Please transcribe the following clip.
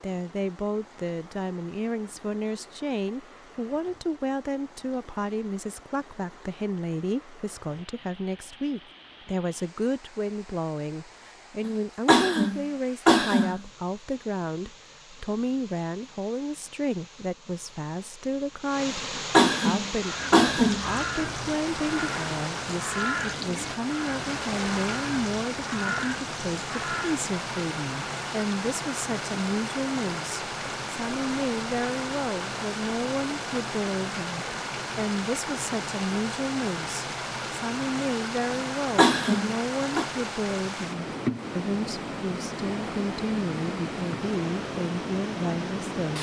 They bought the diamond earrings for Nurse Jane, who wanted to wear them to a party Mrs. Cluck-Cluck, the hen lady, was going to have next week. There was a good wind blowing, and when Uncle Wiggily raised the kite up off the ground, Tommy ran holding a string that was fast to the kite. Up and up and up it went in the air. You see, it was coming overhead more and more with nothing to take the piece of freedom. And this was such unusual news. Sammy knew very well that no one would believe him. And this was such unusual news. Sammy knew very well that no one would believe him. The winds were still continuing before he came here right as though.